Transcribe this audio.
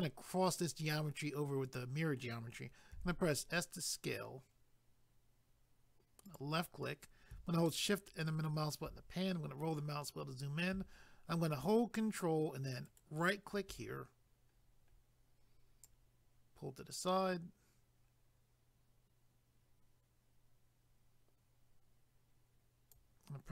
I'm going to cross this geometry over with the mirror geometry. I'm going to press S to scale. Left click. I'm going to hold shift and the middle mouse button to pan. I'm going to roll the mouse wheel to zoom in. I'm going to hold control and then right click here. Pull to the side.